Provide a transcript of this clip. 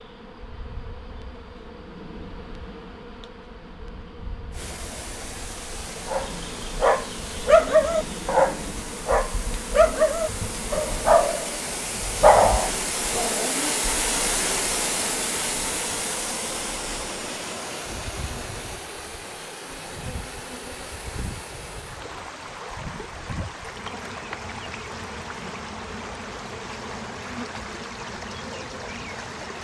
(no speech)